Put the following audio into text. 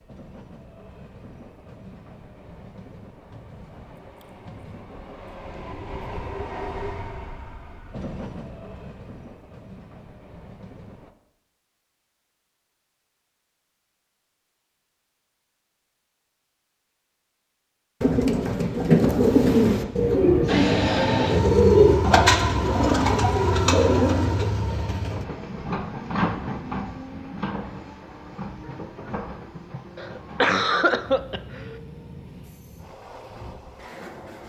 (no speech)